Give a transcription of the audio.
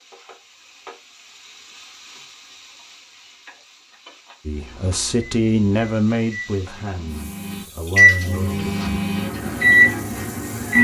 A city never made with hand, a world